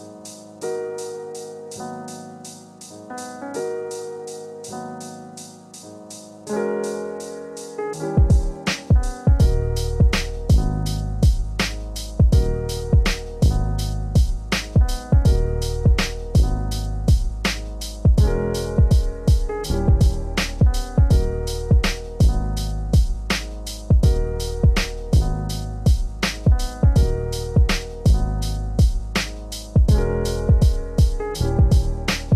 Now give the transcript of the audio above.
(no speech)